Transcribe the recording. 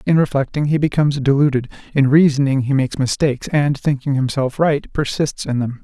In reflecting, he becomes deluded. In reasoning, he makes mistakes, and, thinking himself right, persists in them.